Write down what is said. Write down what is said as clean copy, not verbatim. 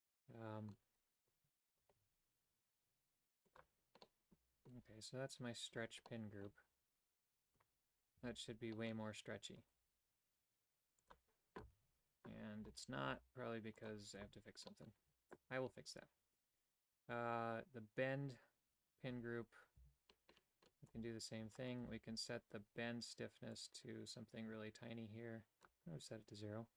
Okay, so that's my stretch pin group. That should be way more stretchy. And it's not, probably because I have to fix something. I will fix that. The bend pin group, we can do the same thing. We can set the bend stiffness to something really tiny here. I'll set it to 0.